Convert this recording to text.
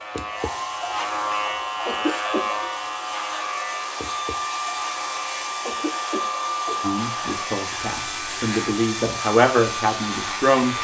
And was thought cast, from the belief that however Cadmo was thrown,